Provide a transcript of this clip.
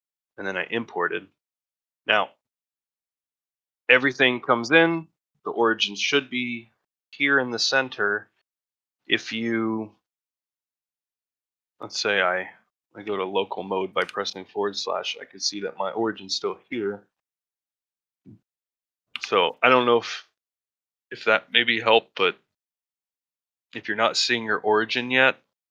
and then I imported. Now, everything comes in. The origin should be here in the center. If you, let's say I go to local mode by pressing /, I can see that my origin's still here. So I don't know if that maybe helped, but if you're not seeing your origin yet,